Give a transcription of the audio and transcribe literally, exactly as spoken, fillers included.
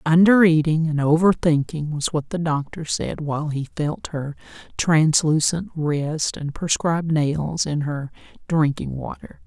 Undereating and overthinking was what the doctor said while he felt her translucent wrist and prescribed nails in her drinking water.